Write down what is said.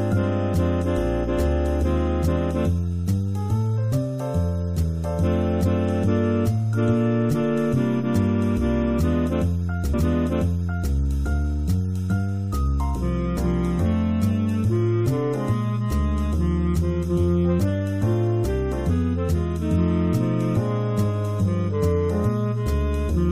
(no speech)